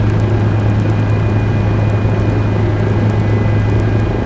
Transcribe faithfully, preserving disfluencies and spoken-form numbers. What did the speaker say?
(no speech)